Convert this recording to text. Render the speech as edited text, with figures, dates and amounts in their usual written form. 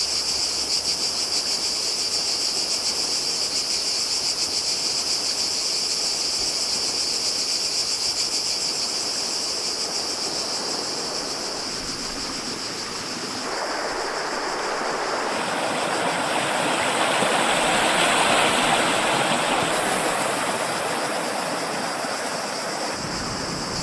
(no speech)